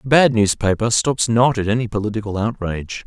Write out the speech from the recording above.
Bad newspaper stops not at any political outrage.